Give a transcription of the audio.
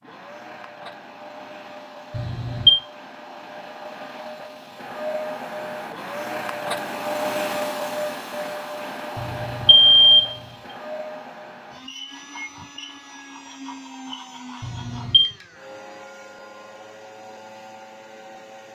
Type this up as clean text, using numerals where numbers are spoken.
(no speech)